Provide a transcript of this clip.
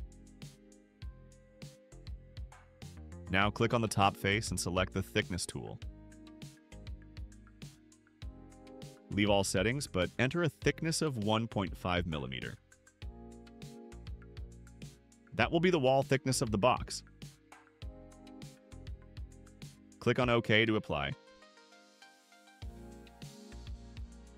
Now click on the top face and select the thickness tool. Leave all settings, but enter a thickness of 1.5 mm. That will be the wall thickness of the box. Click on OK to apply.